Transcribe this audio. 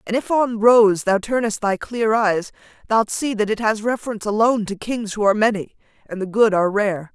And if on rose thou turnest thy clear eyes, thou'lt see that it has reference alone to kings who are many, and the good are rare.